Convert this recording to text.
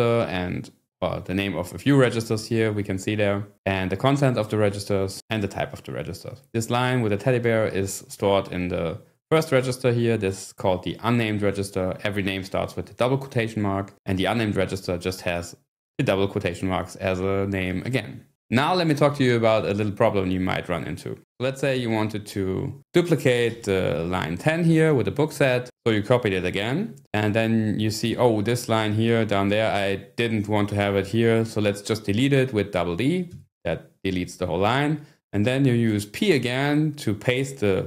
and the name of a few registers here we can see there, and the content of the registers and the type of the registers. This line with the teddy bear is stored in the first register here. This is called the unnamed register. Every name starts with a double quotation mark, and the unnamed register just has the double quotation marks as a name again. Now let me talk to you about a little problem you might run into. Let's say you wanted to duplicate line 10 here with the book set. So you copied it again, and then you see, oh, this line here down there, I didn't want to have it here. So let's just delete it with double D. That deletes the whole line. And then you use P again to paste the